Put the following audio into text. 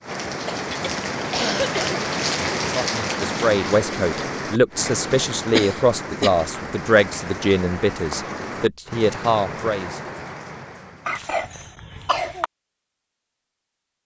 The sprayed waistcoat looked suspiciously across the glass with the dregs of the gin and bitters that he had half raised.